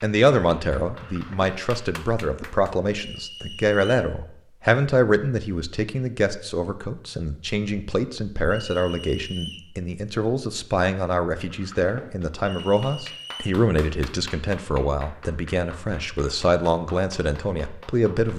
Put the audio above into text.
And the other Montero, my trusted brother of the proclamations, the guerrillero. Haven't I written that he was taking the guests' overcoats and changing plates in Paris at our legation in the intervals of spying on our refugees there in the time of Rojas? He ruminated his discontent for a while, then began afresh with a sidelong glance at Antonia. Plea a bit of